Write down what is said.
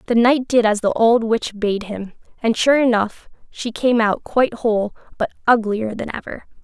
The knight did as the old witch bade him, and sure enough, she came out quite whole, but uglier than ever.